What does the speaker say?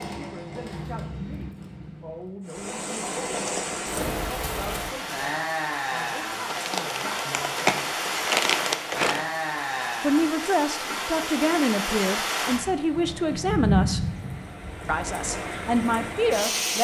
When we were dressed, Dr. Gannon appeared and said he wished to examine us. And my fear